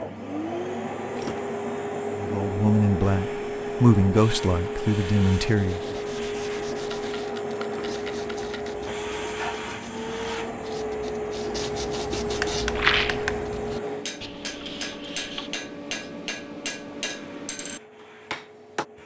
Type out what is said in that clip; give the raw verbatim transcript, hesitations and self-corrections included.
The old woman in black, moving ghost-like through the dim interior.